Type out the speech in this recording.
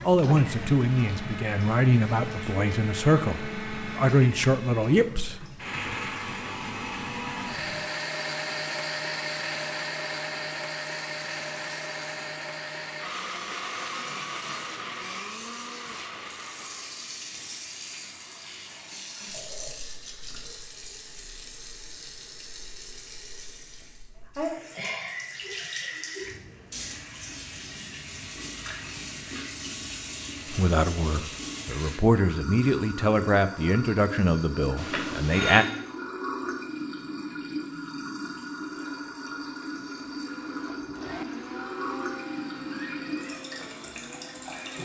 All at once the two Indians began riding about the boys in a circle, uttering short little yips. Without a word, the reporters immediately telegraphed the introduction of the bill, and they